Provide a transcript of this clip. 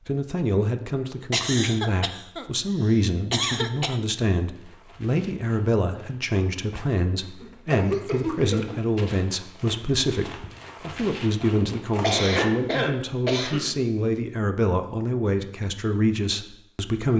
for Nathaniel had come to the conclusion that, for some reason which he did not understand, Lady Arabella had changed her plans, and, for the present at all events, was pacific. Philip was given to the conversation when Adam told of his seeing Lady Arabella on their way to Castra Regis. It was becoming